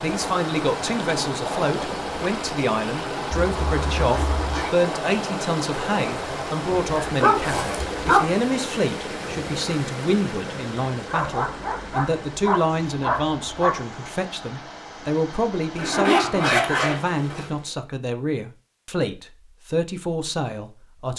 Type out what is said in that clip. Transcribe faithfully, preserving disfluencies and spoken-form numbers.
These finally got two vessels afloat, went to the island, drove the British off, burnt eighty tons of hay and brought off many cattle. If the enemy's fleet should be seen to windward in line of battle, and that the two lines and advanced squadron could fetch them, they will probably be so extended that their van could not succour their rear. Fleet, thirty-four sail,